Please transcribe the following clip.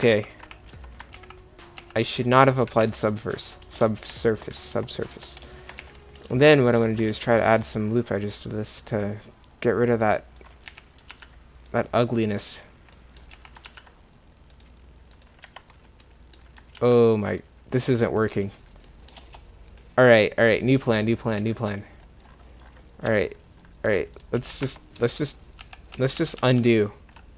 Okay. I should not have applied subsurface. And then what I'm going to do is try to add some loop edges to this to get rid of that ugliness. Oh my, this isn't working. Alright, new plan. Alright, let's just undo.